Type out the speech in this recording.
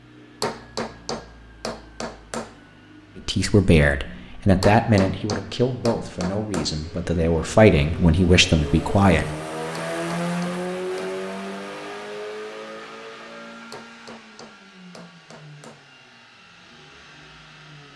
Teeth were bared, and at that minute he would have killed both for no reason but that they were fighting when he wished them to be quiet.